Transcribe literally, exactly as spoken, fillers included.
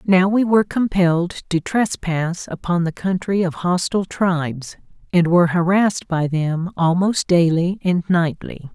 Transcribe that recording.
Now we were compelled to trespass upon the country of hostile tribes, and were harassed by them almost daily and nightly.